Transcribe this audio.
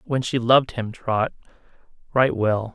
when she loved him, Trot, right well.